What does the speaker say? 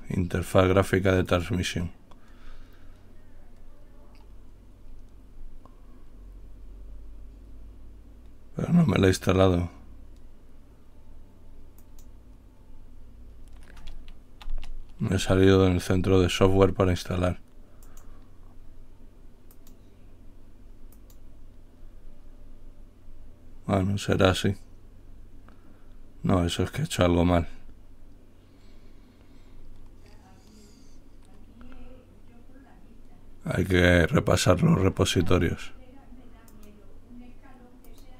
Interfaz gráfica de transmisión. Pero no me la he instalado. Me he salido del centro de software para instalar. Bueno, será así. No, eso es que he hecho algo mal. Hay que repasar los repositorios.